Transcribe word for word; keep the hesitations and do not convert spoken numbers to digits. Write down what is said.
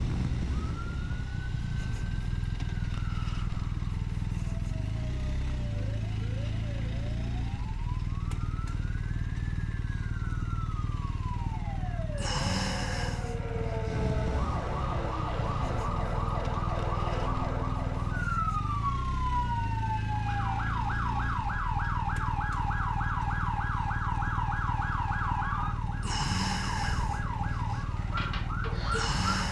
(no speech)